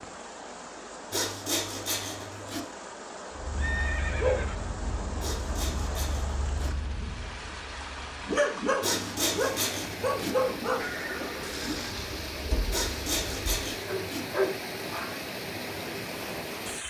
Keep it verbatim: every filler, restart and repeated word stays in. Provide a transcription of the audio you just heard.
(no speech)